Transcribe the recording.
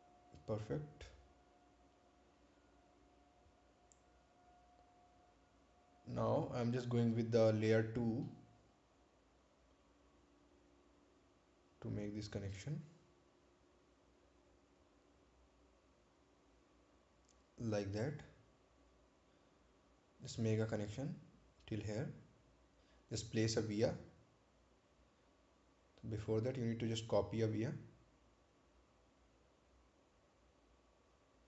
Perfect. Now I'm just going with the layer 2 to make this connection like that. Just make a connection till here. Just place a via. Before that you need to just copy a via.